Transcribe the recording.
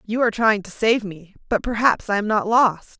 You are trying to save me, but perhaps I am not lost.